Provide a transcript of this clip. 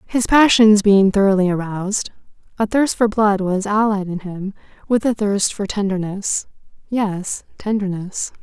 His passions being thoroughly aroused, a thirst for blood was allied in him with a thirst for tenderness. Yes, tenderness.